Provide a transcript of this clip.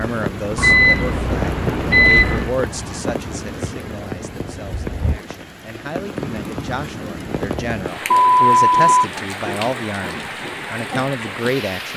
armor of those that were flat, and gave rewards to such as had signalized themselves in the action, and highly commended Joshua, their general, who was attested to by all the army, on account of the great action